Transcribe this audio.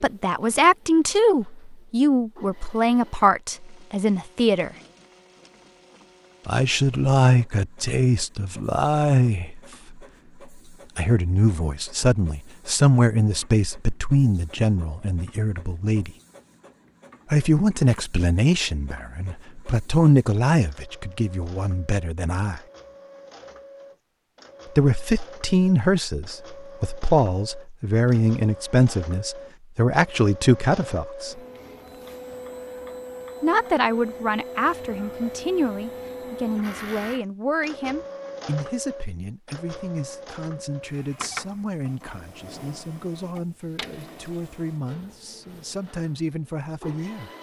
But that was acting too. You were playing a part, as in a theater. I should like a taste of life. I heard a new voice suddenly, somewhere in the space between the general and the irritable lady. If you want an explanation, Baron, Platon Nikolaevich could give you one better than I. There were 15 hearses, with palls varying in expensiveness. There were actually 2 catafalques. Not that I would run after him continually, get in his way and worry him. In his opinion, everything is concentrated somewhere in consciousness and goes on for 2 or 3 months, sometimes even for half a year.